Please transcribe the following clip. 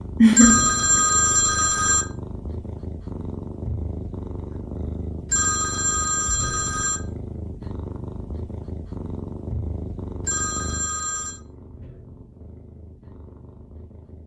(no speech)